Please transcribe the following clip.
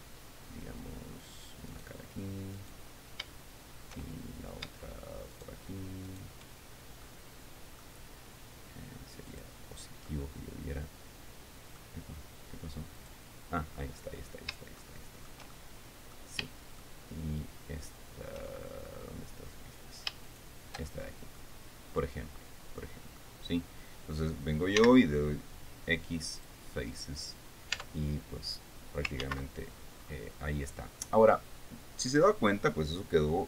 digamos, marcar aquí y la otra por aquí. Sería positivo que yo viera. ¿Qué pasó? Ah, ahí está. Sí. Y esta, ¿dónde estás? Esta de aquí, por ejemplo, ¿sí? Entonces vengo yo y doy X faces y pues prácticamente ahí está. Ahora, si se da cuenta, pues eso quedó